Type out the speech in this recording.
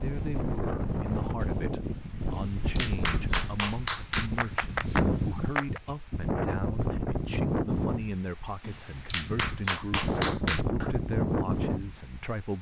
There they were in the heart of it, on 'Change, amongst the merchants, who hurried up and down, and chinked the money in their pockets, and conversed in groups, and looked at their watches, and trifled